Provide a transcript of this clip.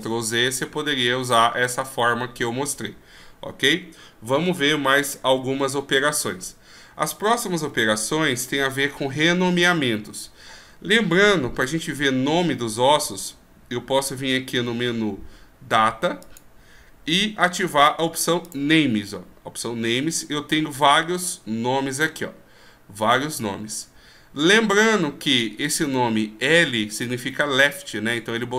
Ctrl Z, você poderia usar essa forma que eu mostrei, ok? Vamos ver mais algumas operações. As próximas operações têm a ver com renomeamentos. Lembrando, para a gente ver nome dos ossos, eu posso vir aqui no menu Data e ativar a opção Names. Ó. A opção Names, eu tenho vários nomes aqui, ó. Vários nomes. Lembrando que esse nome L significa left, né? Então ele